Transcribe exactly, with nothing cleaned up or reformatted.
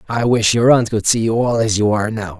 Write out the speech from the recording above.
I wish your aunt could see you all as you are now.